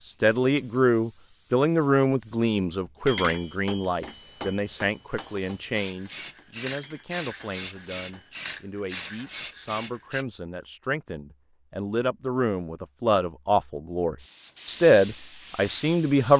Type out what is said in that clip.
Steadily it grew, filling the room with gleams of quivering green light. Then they sank quickly and changed, even as the candle flames had done, into a deep, somber crimson that strengthened and lit up the room with a flood of awful glory. Instead, I seemed to be hovering